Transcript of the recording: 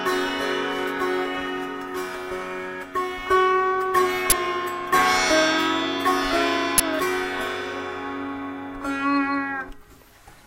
(no speech)